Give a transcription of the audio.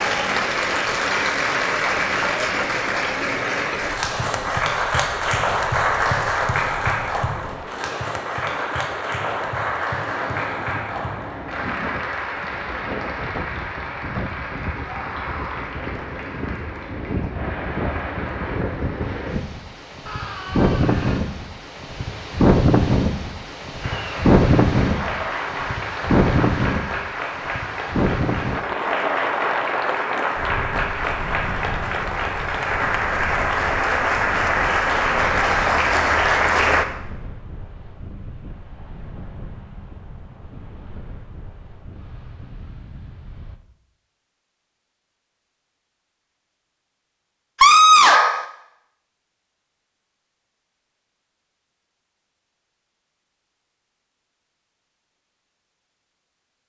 (no speech)